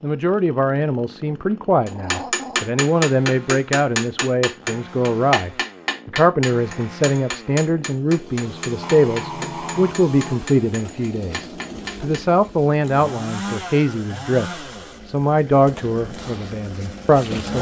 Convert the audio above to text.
The majority of our animals seem pretty quiet now, but any one of them may break out in this way if things go awry. The carpenter has been setting up standards and roof beams for the stables, which will be completed in a few days. To the south, the land outline for Hazy was drift, so my dog tour was abandoned. Progress